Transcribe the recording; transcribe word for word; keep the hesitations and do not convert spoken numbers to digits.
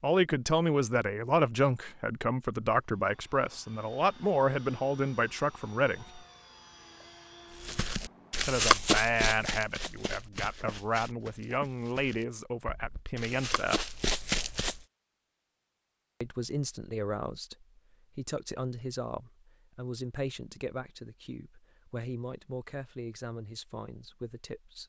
All he could tell me was that a lot of junk had come for the doctor by express, and that a lot more had been hauled in by truck from Reading. That is a bad habit you have got of riding with young ladies over at Pimienta. It was instantly aroused. He tucked it under his arm, and was impatient to get back to the cube, where he might more carefully examine his finds with the tips